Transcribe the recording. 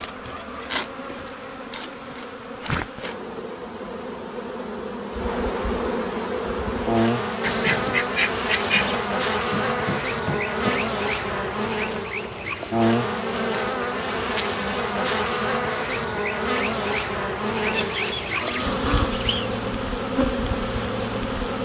(no speech)